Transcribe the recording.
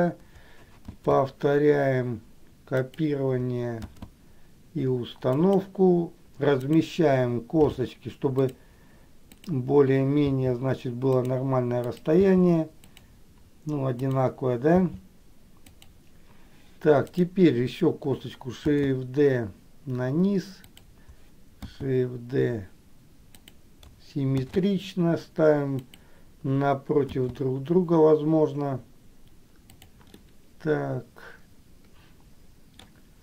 Повторяем копирование и установку. Размещаем косточки, чтобы более-менее, значит, было нормальное расстояние. Ну, одинаковое, да? Так, теперь еще косточку Shift-D на низ. Shift-D симметрично ставим напротив друг друга, возможно. Так.